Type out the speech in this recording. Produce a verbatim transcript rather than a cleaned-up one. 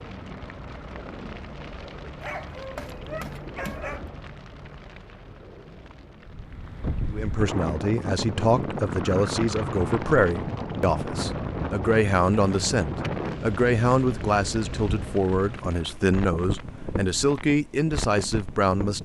Impersonality as he talked of the jealousies of Gopher Prairie. The office. A greyhound on the scent. A greyhound with glasses tilted forward on his thin nose and a silky, indecisive brown mustache.